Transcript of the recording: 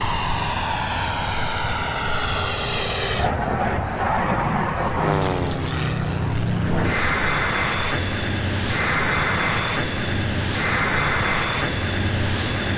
(no speech)